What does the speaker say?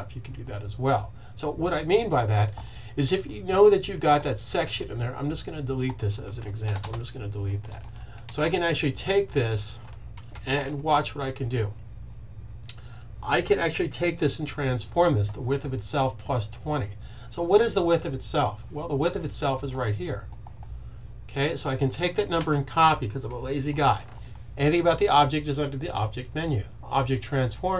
you can do that as well. So what I mean by that is if you know that you've got that section in there, I'm just going to delete this as an example. I'm just going to delete that. So I can actually take this and watch what I can do. I can actually take this and transform this, the width of itself plus 20. So what is the width of itself? Well, the width of itself is right here. Okay, so I can take that number and copy because I'm a lazy guy. Anything about the object is under the object menu. Object transform